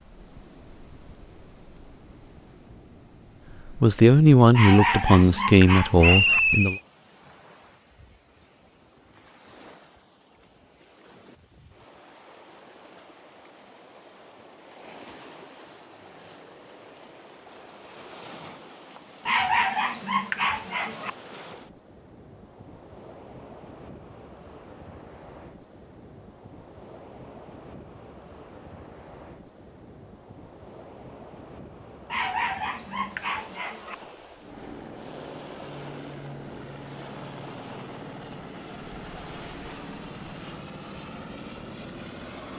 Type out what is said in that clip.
was the only one who looked upon the scheme at all in the